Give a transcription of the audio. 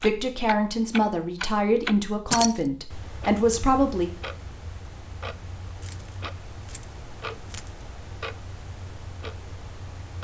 Victor Carrington's mother retired into a convent and was probably